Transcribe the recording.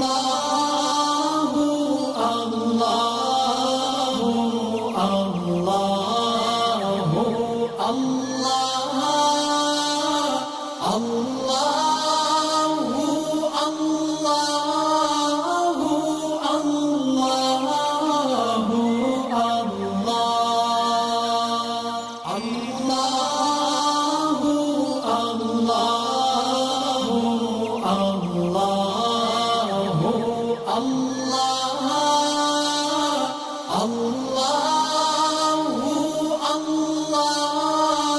(no speech)